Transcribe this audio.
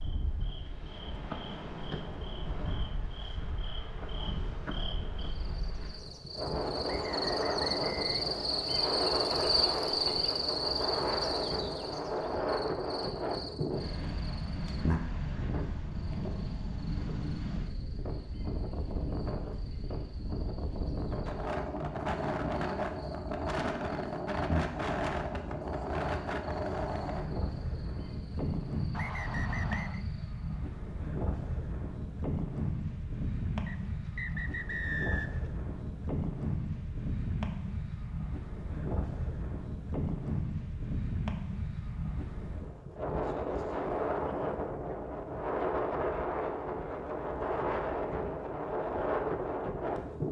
(no speech)